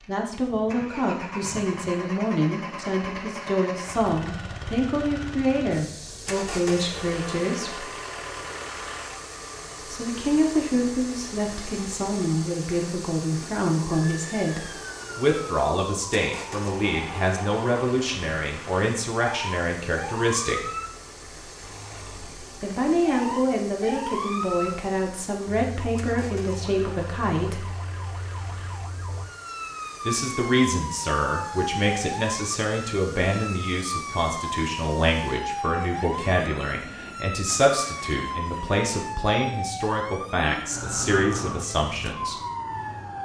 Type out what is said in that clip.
Last of all, the cock who sings in the morning chanted his joyous song. Think of your Creator, O foolish creatures. So the king of the Hebrews left King Solomon with a beautiful golden crown upon his head. Withdrawal of the state from the League has no revolutionary or insurrectionary characteristic. The bunny uncle and the little kitten boy cut out some red paper in the shape of a kite. This is the reason, sir, which makes it necessary to abandon the use of constitutional language for a new vocabulary, and to substitute in the place of plain historical facts a series of assumptions.